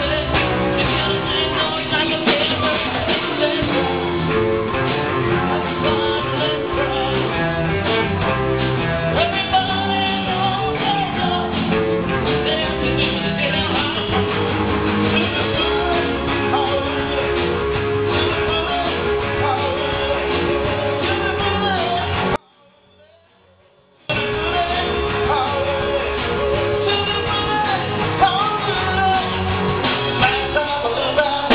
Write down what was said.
(no speech)